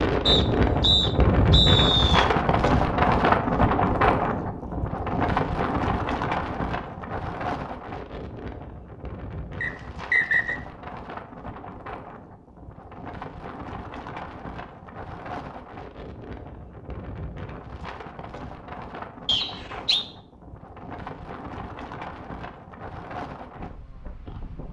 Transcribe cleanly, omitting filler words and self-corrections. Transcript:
(no speech)